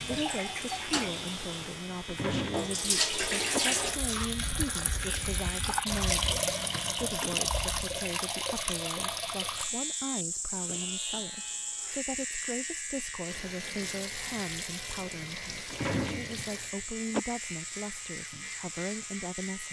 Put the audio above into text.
It is right to steal unfolding in opposition and rebuke exceptionally impudence which presides at humility, with words that portray that the upper world, whilst one eye is prowling in the cellar, so that its gravest discourse has a favour of hams and powder and tanks. It is like opaline dove-nest lustres, hovering and evanescent.